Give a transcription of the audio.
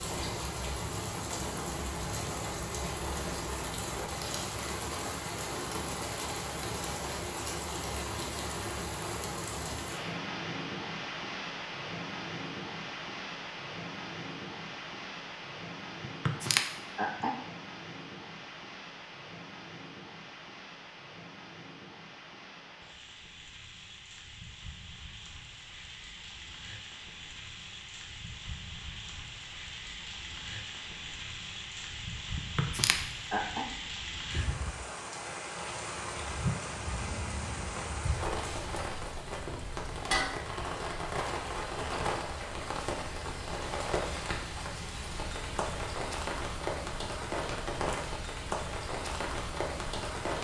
(no speech)